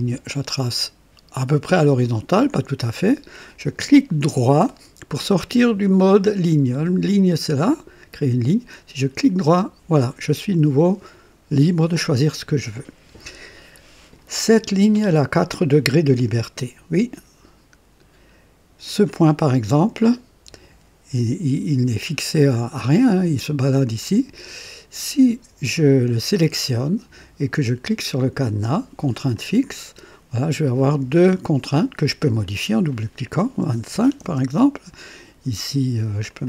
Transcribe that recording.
Je trace à peu près à l'horizontale, pas tout à fait. Je clique droit pour sortir du mode ligne. Ligne, c'est là, créer une ligne. Si je clique droit, voilà, je suis de nouveau libre de choisir ce que je veux. Cette ligne, elle a 4 degrés de liberté. Oui. Ce point, par exemple, il n'est fixé à rien, hein, il se balade ici. Si je le sélectionne et que je clique sur le cadenas, contrainte fixe, voilà, je vais avoir 2 contraintes que je peux modifier en double-cliquant, 25 par exemple. Ici, je peux